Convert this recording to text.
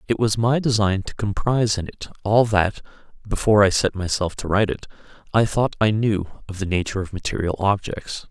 it was my design to comprise in it all that, before I set myself to write it, I thought I knew of the nature of material objects.